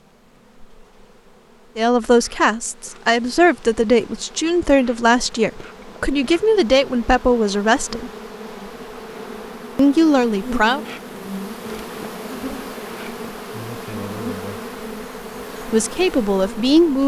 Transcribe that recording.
Tale of those casts. I observed that the date was June 3rd of last year. Could you give me the date when Beppo was arrested? Singularly proud. Was capable of being moved